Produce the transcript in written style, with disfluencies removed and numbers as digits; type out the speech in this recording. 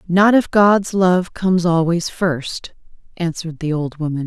"Not if God's love comes always first," answered the old woman.